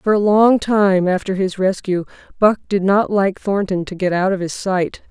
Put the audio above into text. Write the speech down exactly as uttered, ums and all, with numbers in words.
For a long time after his rescue, Buck did not like Thornton to get out of his sight.